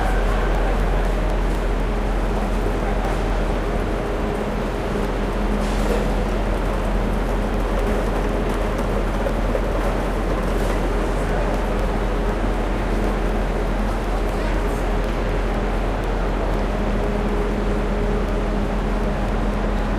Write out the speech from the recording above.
(no speech)